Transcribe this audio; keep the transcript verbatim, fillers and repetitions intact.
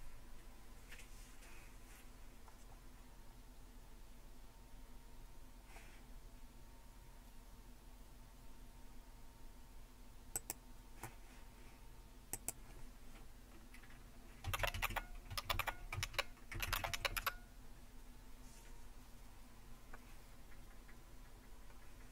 (no speech)